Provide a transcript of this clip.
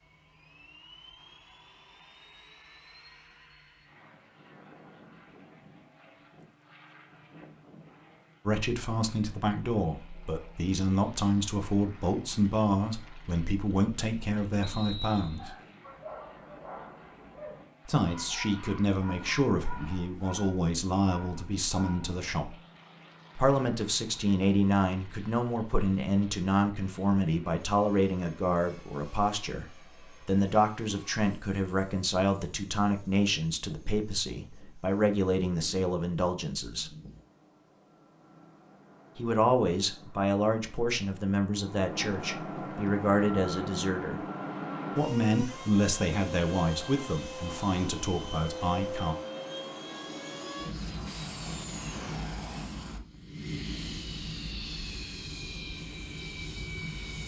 Wretched fastening to the back door, but these are not times to afford bolts and bars when people won't take care of their £5. Besides, she could never make sure of him. He was always liable to be summoned to the shop. Parliament of 1689 could no more put an end to nonconformity by tolerating a garb or a posture than the doctors of Trent could have reconciled the Teutonic nations to the papacy by regulating the sale of indulgences. He would always, by a large portion of the members of that church, be regarded as a deserter. What men, unless they had their wives with them, can find to talk about, I can't.